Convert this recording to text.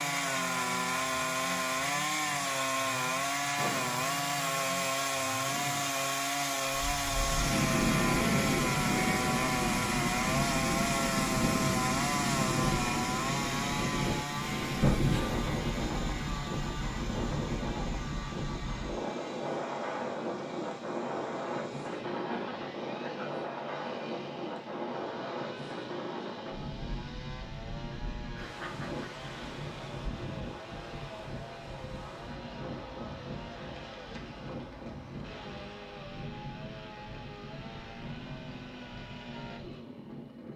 (no speech)